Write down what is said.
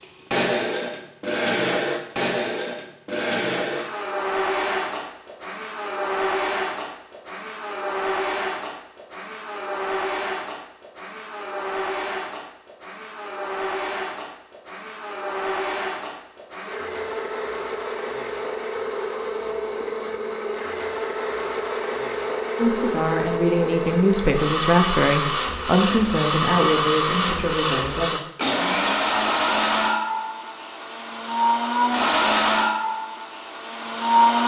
Cigar and reading an evening newspaper was Rathbury, unconcerned and outwardly as imperturbable as ever.